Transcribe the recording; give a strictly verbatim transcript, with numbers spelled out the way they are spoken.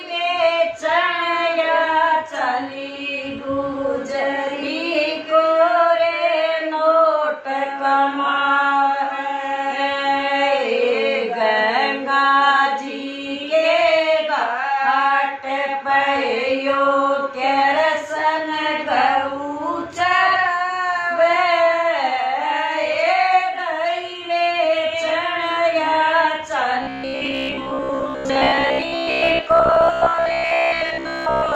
(no speech)